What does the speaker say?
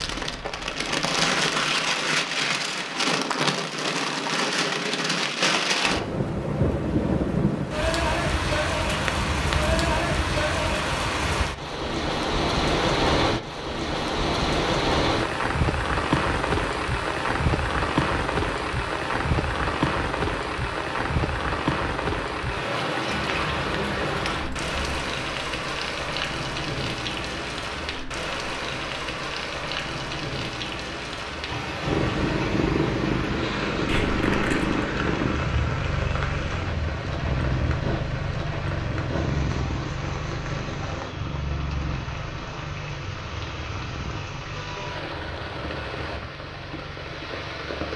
(no speech)